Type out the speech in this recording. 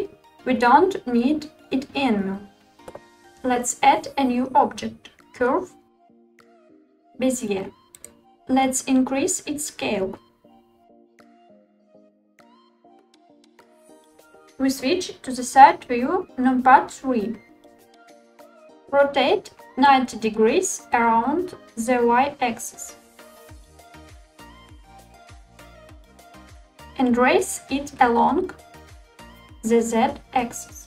We don't need it in. Let's add a new object, curve Bezier. Let's increase its scale. We switch to the side view numpad 3. Rotate 90 degrees around the y-axis and raise it along the z-axis.